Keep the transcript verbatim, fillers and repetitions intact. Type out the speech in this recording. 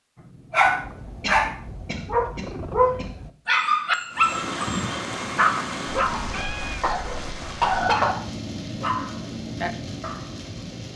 (no speech)